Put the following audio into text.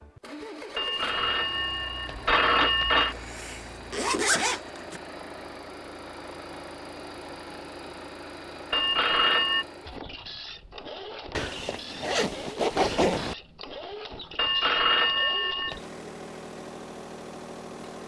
(no speech)